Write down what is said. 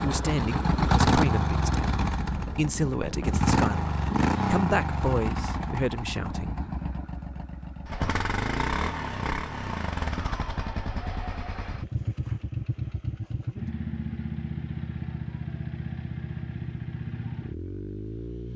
He was standing on his crane of big stand, in silhouette against the skyline. "Come back, boys," we heard him shouting.